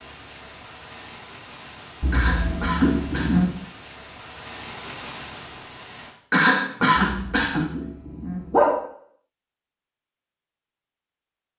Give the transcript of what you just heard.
(no speech)